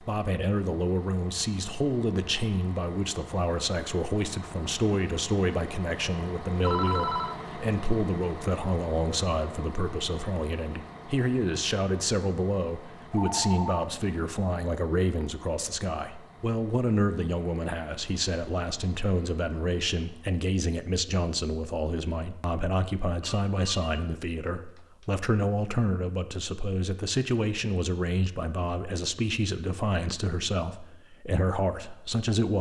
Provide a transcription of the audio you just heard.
Bob had entered the lower room, seized hold of the chain by which the flour sacks were hoisted from story to story by connection with the mill wheel, and pulled the rope that hung alongside for the purpose of throwing it in. "Here he is," shouted several below, who had seen Bob's figure flying like a raven's across the sky. "Well, what a nerve the young woman has," he said at last in tones of admiration, and gazing at Miss Johnson with all his might. Bob had occupied side by side in the theater, left her no alternative but to suppose that the situation was arranged by Bob as a species of defiance to herself, and her heart, such as it